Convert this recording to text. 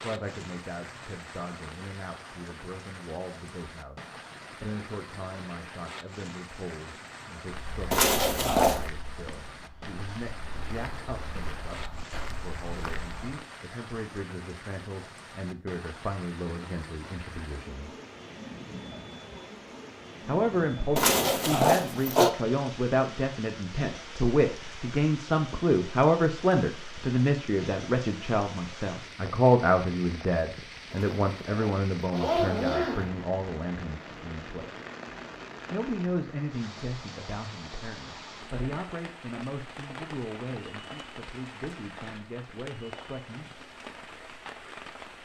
Flyback had made Dad kept dodging in and out through the broken wall of the boathouse, but in a short time my shot evidently told, and so struck still. It was next jacked up from the truck, before all the way in feet, the temporary bridge was dismantled, and the girder finally lowered gently into position. However impulsive, he hadn't reached Troyon's without definite intent, to wit, to gain some clue, however slender, to the mystery of that wretched child Marcel. I called out that he was dead, and at once everyone in the boat was turned out, bringing all the lanterns in place. Nobody knows anything definite about him apparently, but he operates in a most individual way and keeps the police busy trying to guess where he'll strike next.